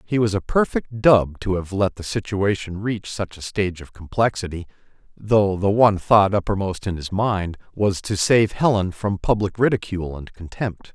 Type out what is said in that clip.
He was a perfect dub to have let the situation reach such a stage of complexity, though the one thought uppermost in his mind was to save Helen from public ridicule and contempt.